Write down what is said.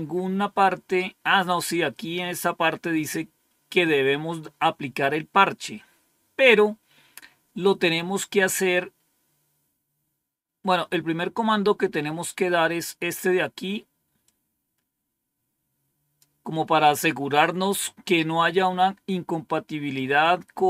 ninguna parte. No, sí, aquí en esta parte dice que debemos aplicar el parche, pero lo tenemos que hacer. Bueno, el primer comando que tenemos que dar es este de aquí, como para asegurarnos que no haya una incompatibilidad con